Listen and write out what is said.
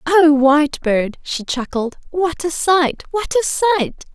"Oh, Whitebird," she chuckled, "what a sight! What a sight!"